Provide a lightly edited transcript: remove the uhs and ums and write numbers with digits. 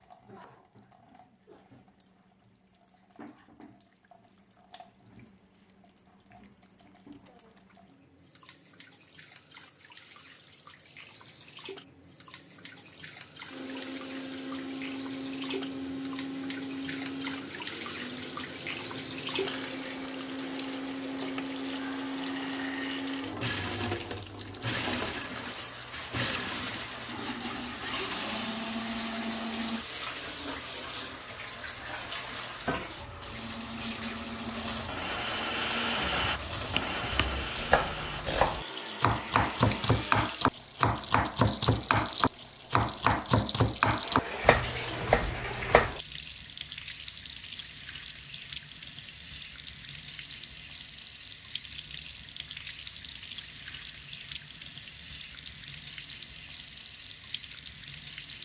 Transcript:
(no speech)